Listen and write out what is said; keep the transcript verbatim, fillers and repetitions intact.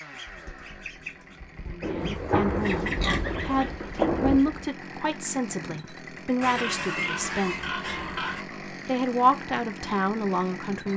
and Bruno had, when looked at quite sensibly, been rather stupidly spent. They had walked out of town along a country